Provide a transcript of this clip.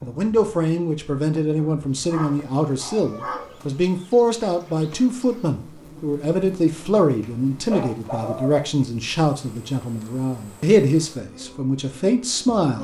The window frame, which prevented anyone from sitting on the outer sill, was being forced out by 2 footmen, who were evidently flurried and intimidated by the directions and shouts of the gentleman around. He hid his face, from which a faint smile